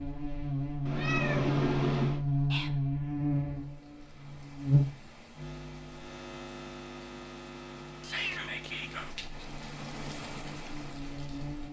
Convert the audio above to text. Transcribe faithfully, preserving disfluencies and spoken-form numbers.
Damn.